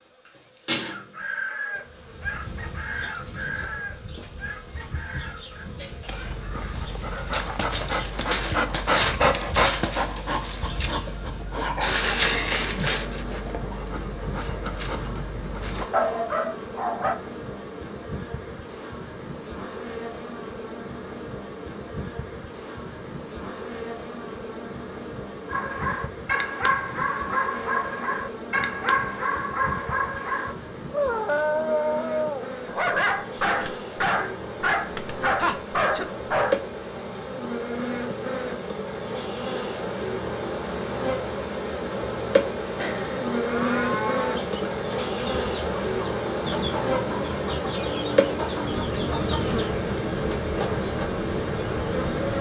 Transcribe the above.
(no speech)